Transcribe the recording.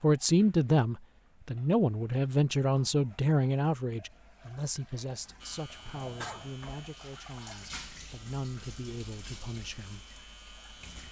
for it seemed to them that no one would have ventured on so daring an outrage unless he possessed such powers through magical charms that none could be able to punish him.